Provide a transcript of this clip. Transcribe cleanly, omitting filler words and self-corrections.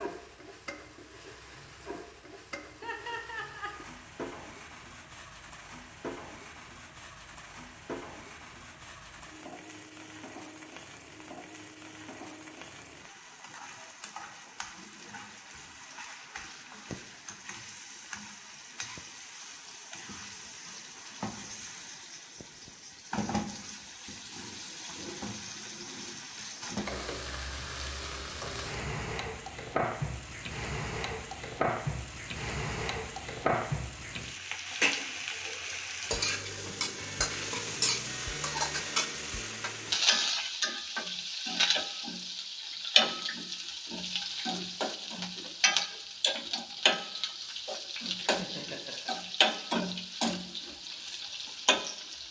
(no speech)